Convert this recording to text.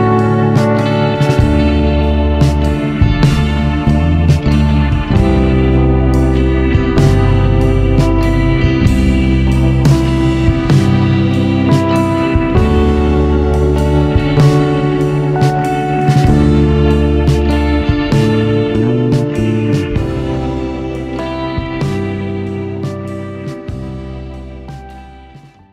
(no speech)